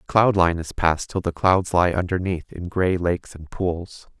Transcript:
Cloud line is passed till the clouds lie underneath in gray lakes and pools.